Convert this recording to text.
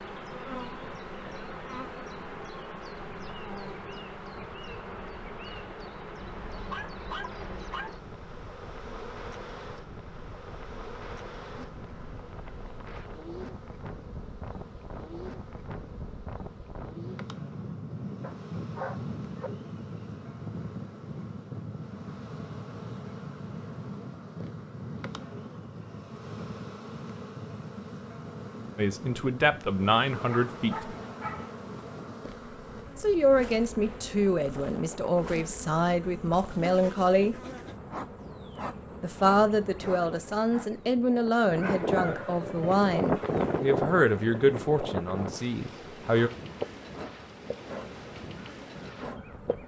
Into a depth of 900 feet. So you're against me too, Edwin, Mr. Orgreave sighed with mock melancholy. The father, the two elder sons, and Edwin alone had drunk of the wine. We have heard of your good fortune on the sea, how your